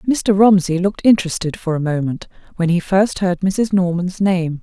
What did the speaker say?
Mr. Romsey looked interested for a moment when he first heard Mrs. Norman's name.